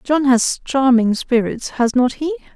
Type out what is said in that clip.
John has charming spirits, has not he?